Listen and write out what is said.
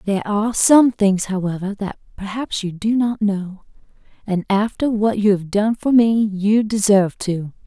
There are some things, however, that perhaps you do not know, and after what you have done for me, you deserve to.